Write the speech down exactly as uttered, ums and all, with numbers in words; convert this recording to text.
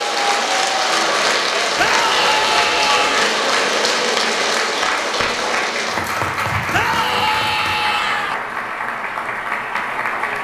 (no speech)